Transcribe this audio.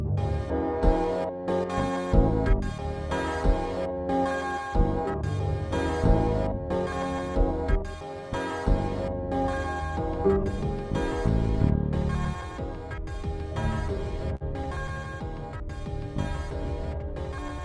(no speech)